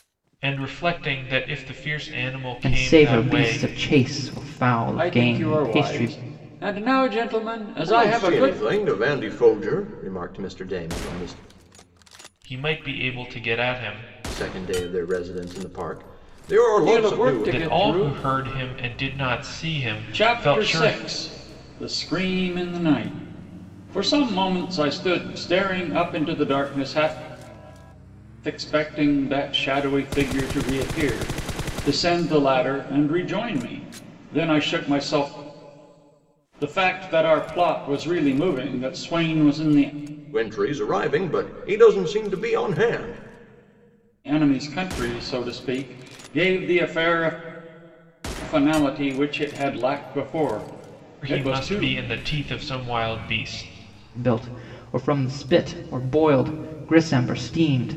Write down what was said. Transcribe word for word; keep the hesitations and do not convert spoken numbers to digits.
and reflecting that if the fierce animal came and savor beasts of chase or fowl of game and pastry. And now, gentlemen, as I, I have a good anything of Andy Folger, remarked Mister Damon on this. He might be able to get at him. Second day of their residence in the park. There are lots of work to get all through. Who heard him and did not see him Chapter felt sure. six. The Scream in the Night. For some moments I stood staring up into the darkness, half expecting that shadowy figure to reappear, descend the ladder, and rejoin me. Then I shook myself. The fact that our plot was really moving, that Swain was in the... Wintry's arriving, but he doesn't seem to be on hand. Enemy's country, so to speak, gave the affair a finality which it had lacked before. He it must be in the teeth of some wild beast. Built, or from the spit, or boiled, grissom, or steamed.